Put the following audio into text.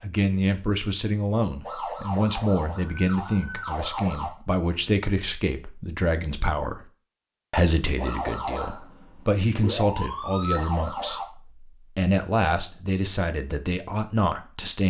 Again the empress was sitting alone, and once more they began to think of a scheme by which they could escape the dragon's power. Hesitated a good deal, but he consulted all the other monks, and at last they decided that they ought not to stay